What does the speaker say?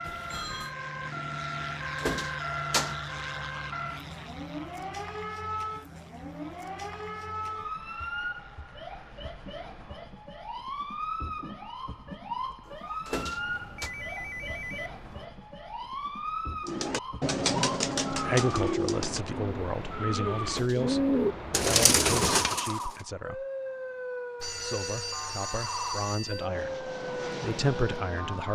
Agriculturalists of the Old World, raising all the cereals, sheep, etc. Silver, copper, bronze, and iron. They tempered iron to the